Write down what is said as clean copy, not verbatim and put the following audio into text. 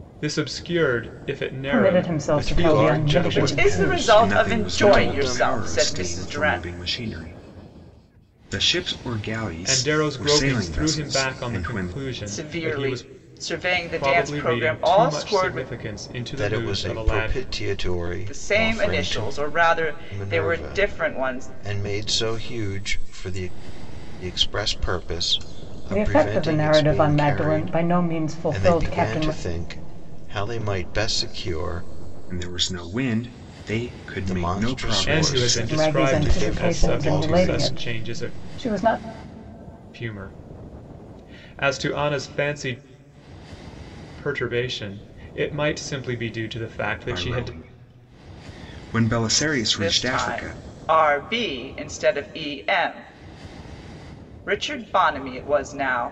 This obscured, if it narrowed, permitted himself to tell the unbelievable. Which is the result of enjoying yourself, said Mrs. Durant. The ships or galleys and Darrow's gropings threw him back on the conclusion severely that he was surveying the dance program, all scored with that it was a propitiatory the same initials, or rather they were different ones, and made so huge for the express purpose of the effect of the narrative on Magdalen by no means fulfilled Captain to think how they might best secure, and there was no wind, they could make no progress. And who has been described as difficult subject to such changes of humor. As to Anna's fancied perturbation, it might simply be due to the fact that she had... When Belisarius reached Africa... RB instead of EM. Richard Bonamy it was now.